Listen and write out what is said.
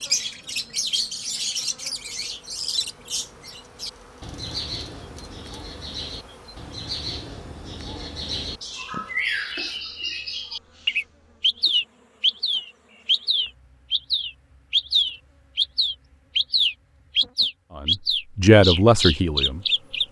Jet of lesser helium.